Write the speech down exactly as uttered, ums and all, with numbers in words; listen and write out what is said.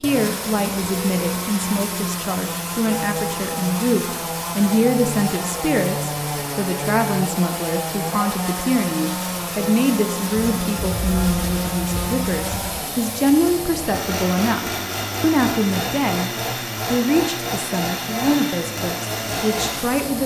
Here, light is admitted and smoke discharged through an aperture in the roof, and here the scent of spirits, for the traveling smugglers who haunted the Pyrenees had made this rude people familiar with the use of liquors, was generally perceptible enough. Soon after midday, we reached the summit of one of those cliffs, which, bright with the